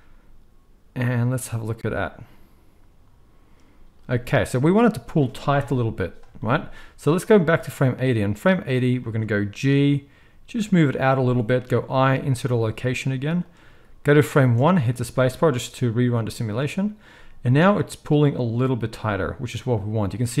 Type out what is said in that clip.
And let's have a look at that. Okay, so we wanted to pull tight a little bit, right? So let's go back to frame 80. On frame 80, we're going to go G, just move it out a little bit, go I, insert a location again. Go to frame 1, hit the spacebar just to rerun the simulation. And now it's pulling a little bit tighter, which is what we want. You can see